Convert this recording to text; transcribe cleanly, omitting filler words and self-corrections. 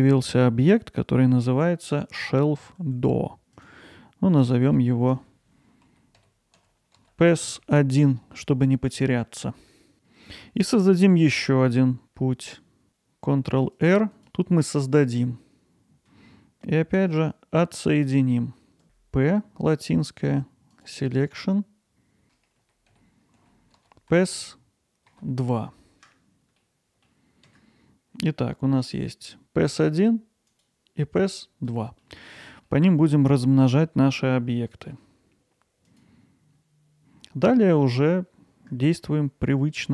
Появился объект, который называется shelf.do. Ну, назовем его PES1, чтобы не потеряться. И создадим еще один путь. Ctrl-R. Тут мы создадим. И опять же отсоединим. P латинская, selection, PES2. Итак, у нас есть PES1 и PES2. По ним будем размножать наши объекты. Далее уже действуем привычно.